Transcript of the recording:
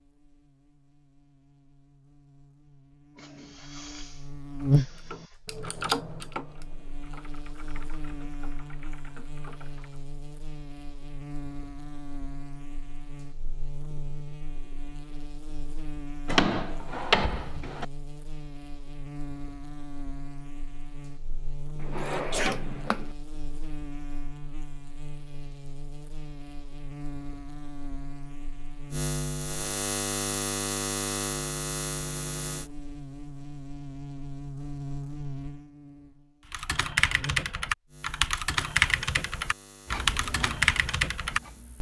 (no speech)